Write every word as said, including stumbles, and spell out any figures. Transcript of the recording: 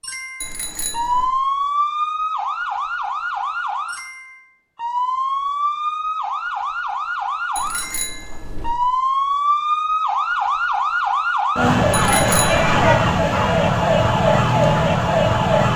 (no speech)